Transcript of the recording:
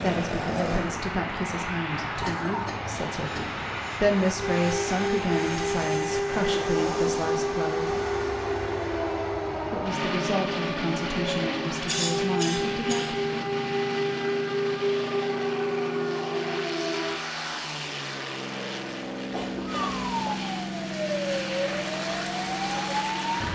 That is because Evans did not kiss his hand to Luke, said Sophie. Then Miss Grey sunk again into silence, crushed beneath this last blow. What was the result of the consultation of Mr. Grey's mind, he did not know.